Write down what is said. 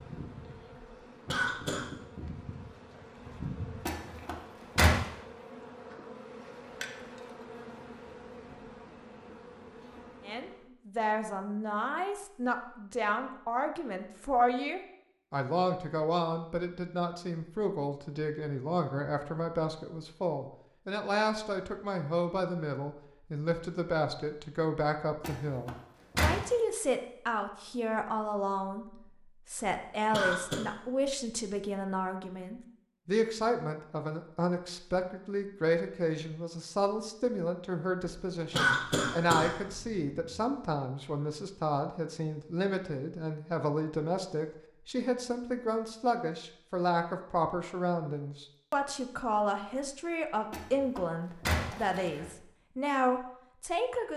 And there's a nice knockdown argument for you. I longed to go on, but it did not seem frugal to dig any longer after my basket was full, and at last I took my hoe by the middle and lifted the basket to go back up the hill. Why do you sit out here all alone? Said Alice, not wishing to begin an argument. The excitement of an unexpectedly great occasion was a subtle stimulant to her disposition, and I could see that sometimes when Mrs. Todd had seemed limited and heavily domestic, she had simply grown sluggish for lack of proper surroundings. What you call a history of England, that is. Now, take a good